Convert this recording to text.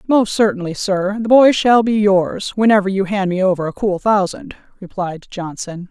"Most certainly, sir. The boy shall be yours, whenever you hand me over a cool $1,000," replied Johnson.